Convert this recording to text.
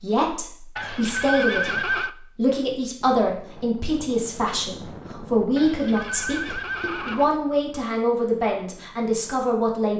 Yet we stayed a little, looking at each other in piteous fashion, for we could not speak. One way to hang over the bend and discover what lay